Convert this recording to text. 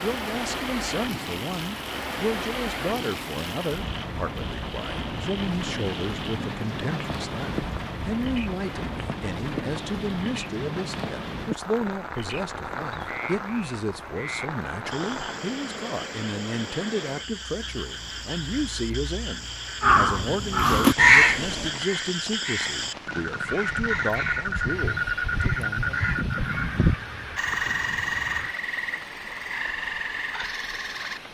Will Rascal's son for one, Will Joel's daughter for another, Bartlett replied, shrugging his shoulders with a contemptuous laugh. Can you enlighten me any as to the mystery of this head, which though not possessed of life, yet uses its voice so naturally? He was caught in an intended act of treachery, and you see his end. As an organization which must exist in secrecy, we are forced to adopt harsh rules.